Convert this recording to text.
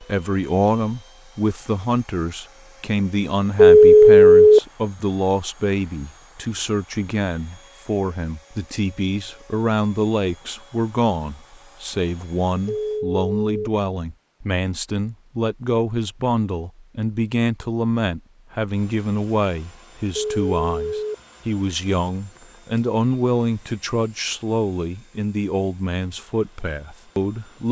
Every autumn with the hunters came the unhappy parents of the lost baby to search again for him. The teepees around the lakes were gone, save one lonely dwelling. Manstin let go his bundle and began to lament having given away his 2 eyes. He was young and unwilling to trudge slowly in the old man's footpath.